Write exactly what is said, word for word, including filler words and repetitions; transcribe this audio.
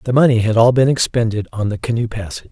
The money had all been expended on the canoe passage.